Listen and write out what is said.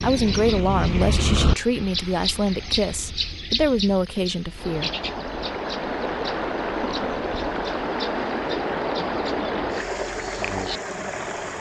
I was in great alarm lest she should treat me to the Icelandic kiss, but there was no occasion to fear.